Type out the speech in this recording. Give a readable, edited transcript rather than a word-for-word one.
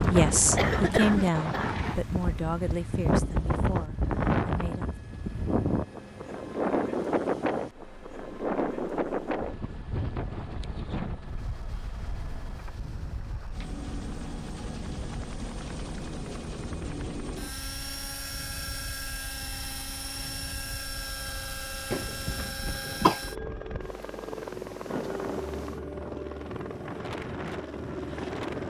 Yes, he came down, but more doggedly fierce than before, and made up.